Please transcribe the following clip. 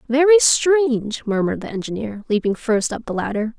"Very strange," murmured the engineer, leaping first up the ladder.